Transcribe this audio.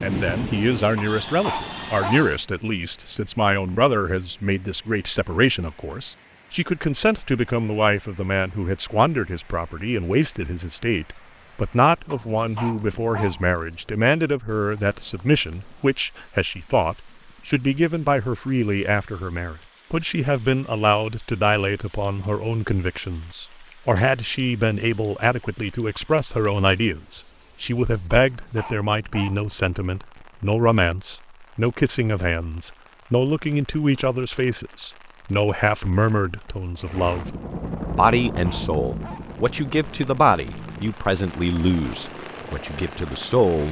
And then he is our nearest relative. Our nearest, at least, since my own brother has made this great separation, of course. She could consent to become the wife of the man who had squandered his property and wasted his estate, but not of one who, before his marriage, demanded of her that submission which, as she thought, should be given by her freely after her marriage. Would she have been allowed to dilate upon her own convictions, or had she been able adequately to express her own ideas, she would have begged that there might be no sentiment, no romance, no kissing of hands, no looking into each other's faces, no half-murmured tones of love. Body and soul. What you give to the body, you presently lose. What you give to the soul,